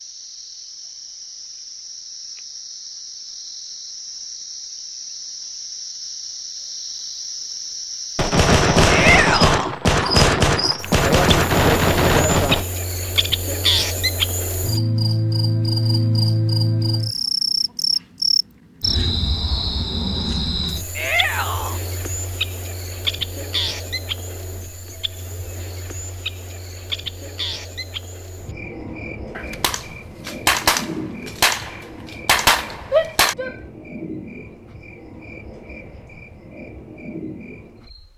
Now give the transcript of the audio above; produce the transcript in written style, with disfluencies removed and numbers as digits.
(no speech)